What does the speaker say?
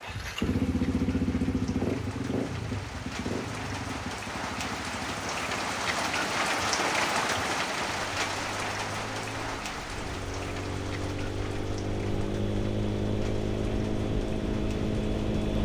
(no speech)